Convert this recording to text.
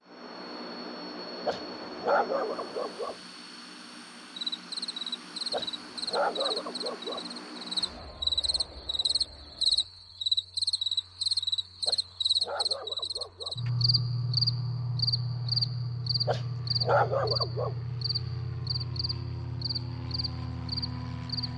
(no speech)